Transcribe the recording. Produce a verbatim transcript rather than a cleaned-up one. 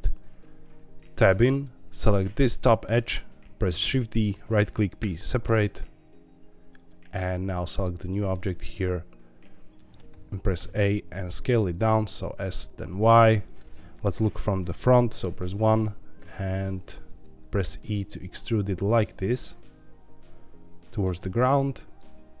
tab in, select this top edge, press Shift D, right click P, separate, and now select the new object here and press A and scale it down, so S then Y. Let's look from the front, so press one and press E to extrude it like this towards the ground.